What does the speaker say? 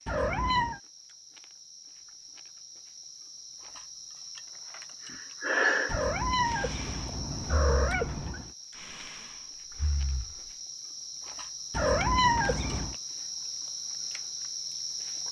(no speech)